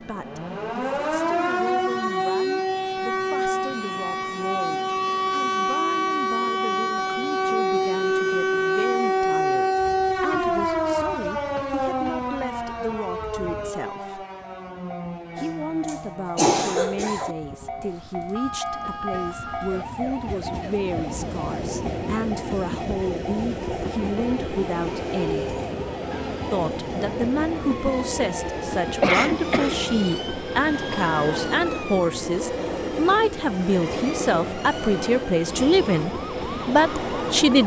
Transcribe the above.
But the faster the robot ran, the faster the rock rolled, and by the little creature began to get very tired, and was sorry he had not left the rock to itself. He wandered about for many days till he reached a place where food was very scarce, and for a whole week he lived without anything. Thought that the man who possessed such wonderful sheep and cows and horses might have built himself a prettier place to live in, but she did